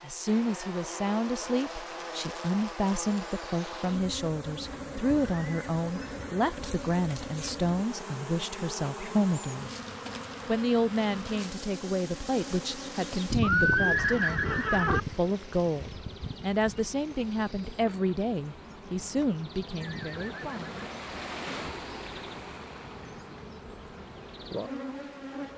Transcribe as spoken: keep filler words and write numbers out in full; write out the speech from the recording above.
As soon as he was sound asleep, she unfastened the cloak from his shoulders, threw it on her own, left the granite and stones, and wished herself home again. When the old man came to take away the plate which had contained the crab's dinner, he found it full of gold. And as the same thing happened every day, he soon became very fond. What?